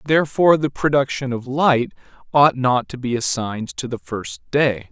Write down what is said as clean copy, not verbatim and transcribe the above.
Therefore, the production of light ought not to be assigned to the first day.